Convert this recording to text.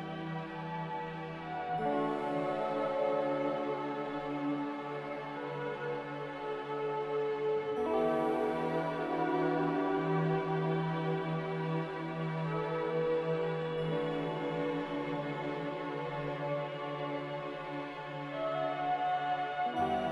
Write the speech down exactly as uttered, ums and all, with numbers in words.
(no speech)